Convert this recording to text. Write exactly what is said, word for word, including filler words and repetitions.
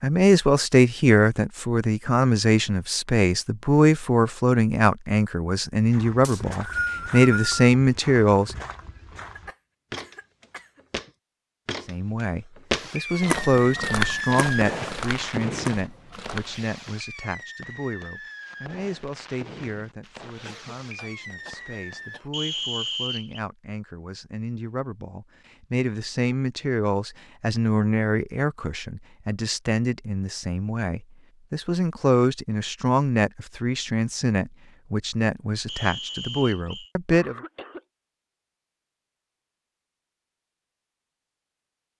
I may as well state here that for the economization of space, the buoy for floating out anchor was an India rubber ball made of the same materials, same way. This was enclosed in a strong net of three-strand cement, which net was attached to the buoy rope. I may as well state here that for the economization of space, the buoy for floating out anchor was an India rubber ball made of the same materials as an ordinary air cushion and distended in the same way. This was enclosed in a strong net of three-strand sinnet, which net was attached to the buoy rope. A bit of